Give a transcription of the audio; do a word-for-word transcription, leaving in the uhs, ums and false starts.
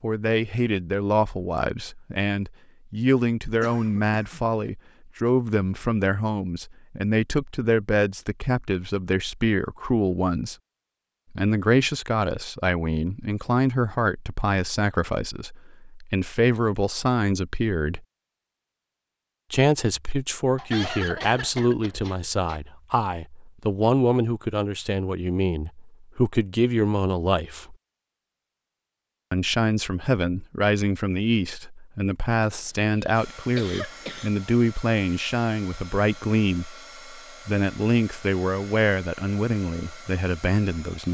for they hated their lawful wives, and, yielding to their own mad folly, drove them from their homes, and they took to their beds the captives of their spear, cruel ones. And the gracious goddess, I ween, inclined her heart to pious sacrifices, and favourable signs appeared. Chance has pitchforked you here absolutely to my side. I, the one woman who could understand what you mean, who could give your Mona life. Sun shines from heaven, rising from the east, and the paths stand out clearly, and the dewy plains shine with a bright gleam. Then at length they were aware that unwittingly they had abandoned those